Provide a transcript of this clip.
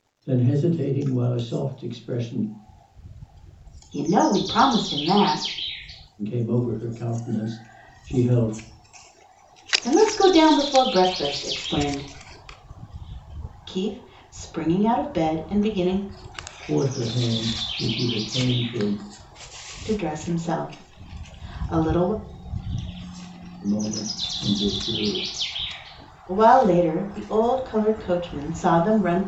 Then hesitating while a soft expression, "You know we promised him that," came over her countenance, she held. "Then let's go down before breakfast," exclaimed Keith, springing out of bed and beginning forth her hand, which he retained to dress himself. A while later, the old colored coachman saw them run